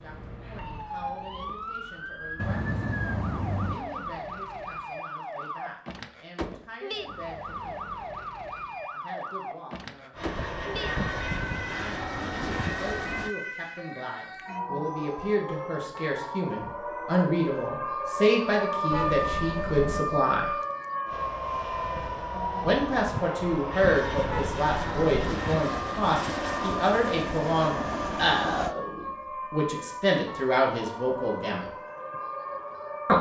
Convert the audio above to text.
Dr. Kennedy held an invitation to early breakfast club in the executive's castle on his way back and retired to bed thinking, I've had a good walk now. The boat's crew of Captain Bligh. Willoughby appeared to her scarce human, unreadable, save by the key that she could supply. When Passepartout heard what this last voyage was going to cost, he uttered a prolonged which extended throughout his vocal gamut.